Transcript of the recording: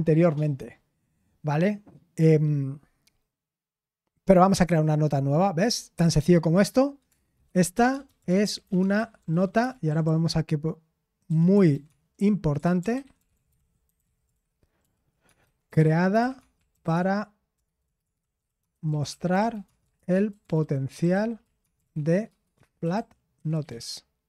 anteriormente, ¿vale? Pero vamos a crear una nota nueva, ¿ves? Tan sencillo como esto. Esta es una nota y ahora ponemos aquí muy importante, creada para mostrar el potencial de Flatnotes.